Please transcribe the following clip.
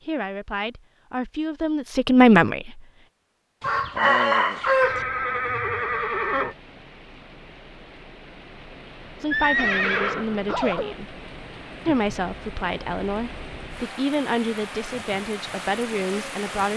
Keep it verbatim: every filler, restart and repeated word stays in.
"Here," I replied, "are a few of them that stick in my memory." five hundred meters in the Mediterranean. "Better myself," replied Eleanor, "that even under the disadvantage of better rooms and a broader